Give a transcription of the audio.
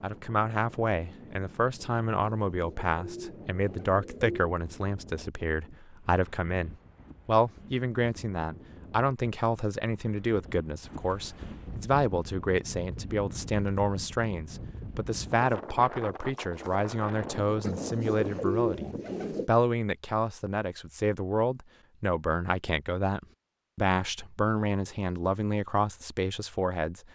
I'd have come out halfway, and the first time an automobile passed and made the dark thicker when its lamps disappeared, I'd have come in. Well, even granting that, I don't think health has anything to do with goodness, of course. It's valuable to a great saint to be able to stand enormous strains, but this fad of popular preachers rising on their toes in simulated virility, bellowing that calisthenics would save the world? No, Byrne, I can't go that. Bashed, Byrne ran his hand lovingly across the spacious foreheads,